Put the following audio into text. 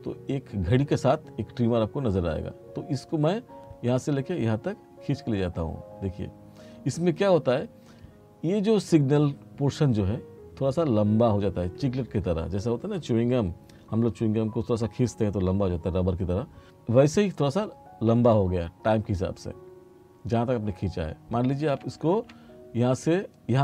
तो एक घड़ी के साथ एक ट्रिमर आपको नज़र आएगा। तो इसको मैं यहाँ से लेके यहाँ तक खींच के ले जाता हूँ। देखिए इसमें क्या होता है, ये जो सिग्नल पोर्शन जो है थोड़ा सा लंबा हो जाता है, चिकलेट की तरह। जैसा होता है ना च्युइंगम, हम लोग च्युइंगम को थोड़ा सा खींचते हैं तो लंबा हो जाता है रबर की तरह, वैसे ही थोड़ा सा लंबा हो गया टाइम के हिसाब से, जहाँ तक आपने खींचा है। मान लीजिए आप इसको यहाँ से यहाँ